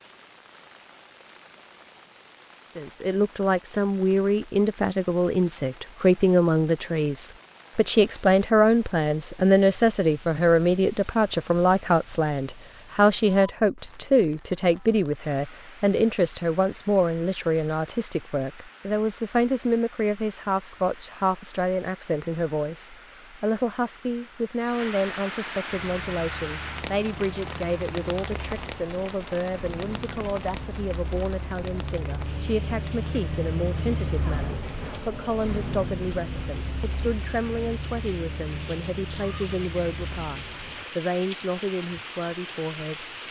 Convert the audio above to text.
It looked like some weary, indefatigable insect creeping among the trees. But she explained her own plans and the necessity for her immediate departure from Leichhardt's land, how she had hoped, too, to take Biddy with her and interest her once more in literary and artistic work. There was the faintest mimicry of his half-Scotch, half-Australian accent in her voice, a little husky, with now and then unsuspected modulations. Lady Bridget gave it with all the tricks and all the verve and whimsical audacity of a born Italian singer. She attacked McKeith in a more tentative manner, but Colin was doggedly reticent. It stood trembling and sweating with them when heavy places in the road were passed. The veins knotted in his swarthy forehead,